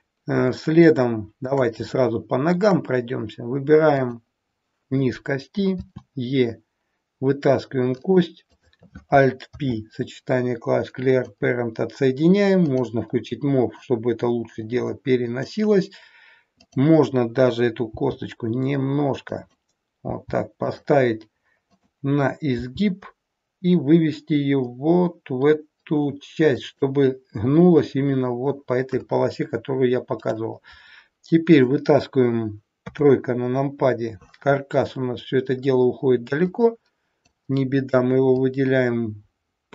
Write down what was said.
Следом давайте сразу по ногам пройдемся. Выбираем низ кости, Е, вытаскиваем кость, Alt-P, сочетание клавиш Clear Parent отсоединяем. Можно включить Morph, чтобы это лучше дело переносилось. Можно даже эту косточку немножко вот так поставить на изгиб и вывести ее вот в эту часть, чтобы гнулась именно вот по этой полосе, которую я показывал. Теперь вытаскиваем тройка на нампаде. Каркас у нас, все это дело уходит далеко. Не беда, мы его выделяем